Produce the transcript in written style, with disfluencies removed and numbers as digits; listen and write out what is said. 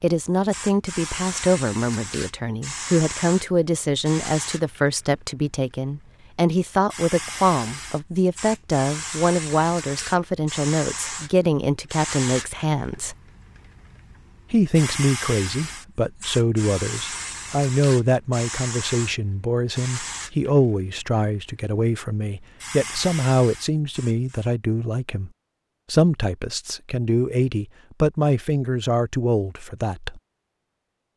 "It is not a thing to be passed over," murmured the attorney, who had come to a decision as to the first step to be taken, and he thought with a qualm of the effect of one of Wilder's confidential notes getting into Captain Lake's hands. "He thinks me crazy, but so do others. I know that my conversation bores him. He always tries to get away from me, yet somehow it seems to me that I do like him. Some typists can do 80, but my fingers are too old for that."